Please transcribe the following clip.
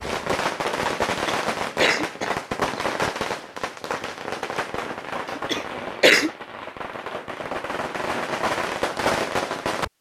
(no speech)